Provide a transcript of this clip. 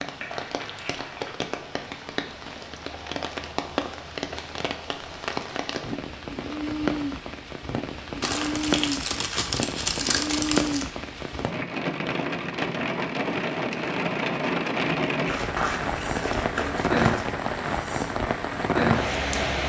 (no speech)